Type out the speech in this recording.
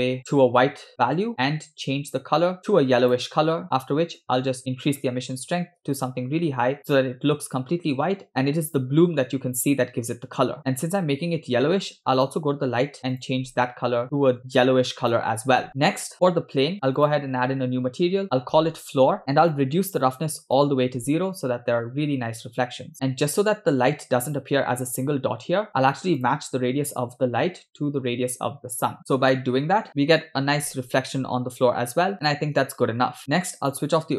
to a white value and change the color to a yellowish color, after which I'll just increase the emission strength to something really high so that it looks completely white, and it is the bloom that you can see that gives it the color. And since I'm making it yellowish, I'll also go to the light and change that color to a yellowish color as well. Next, for the plane, I'll go ahead and add in a new material. I'll call it floor, and I'll reduce the roughness all the way to 0 so that there are really nice reflections. And just so that the light doesn't appear as a single dot here, I'll actually match the radius of the light to the radius of the sun. So by doing that, we get a nice reflection on the floor as well, and I think that's good enough. Next, I'll switch off the